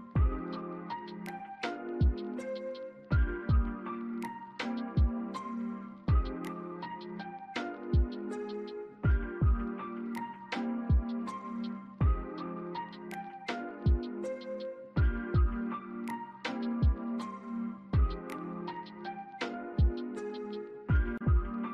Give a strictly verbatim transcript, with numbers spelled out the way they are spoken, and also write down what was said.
(no speech)